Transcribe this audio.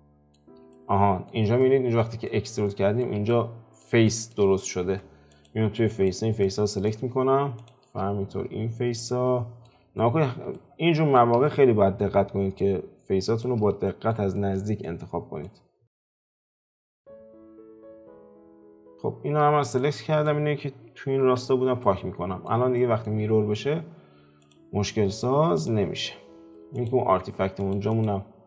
آها اینجا میبینید اینجا وقتی که اکسترود کردیم اینجا فیس درست شده. میام توی فیس، این فیس ها سلکت میکنم و همینطور این فیس ها. اینجور مواقع خیلی باید دقت کنید که فیساتون رو با دقت از نزدیک انتخاب کنید. خب اینو هم من سلکت کردم، اینه که توی این راستا بودم پاک میکنم. الان دیگه وقتی میرور بشه مشکل ساز نمیشه. میگم آرتیفکتمون اونجامونم